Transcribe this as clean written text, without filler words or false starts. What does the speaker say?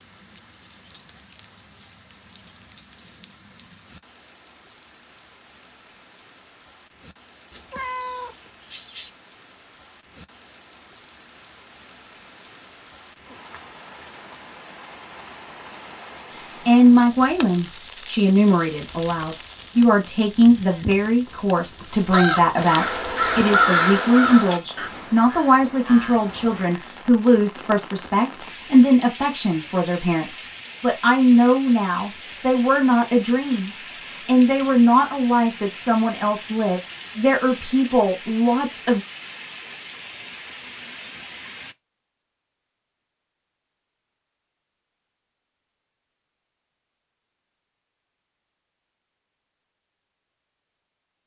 And Mike Whalen, she enumerated aloud, you are taking the very course to bring that about. It is the weakly indulged, not the wisely controlled children who lose first respect and then affection for their parents. But I know now they were not a dream, and they were not a life that someone else lived. There are people, lots of